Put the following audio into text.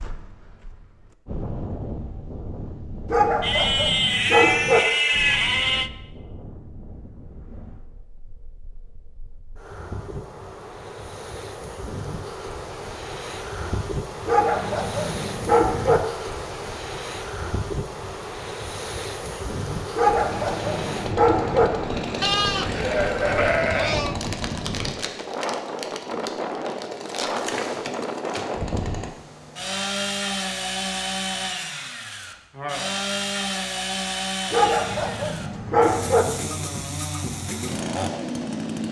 (no speech)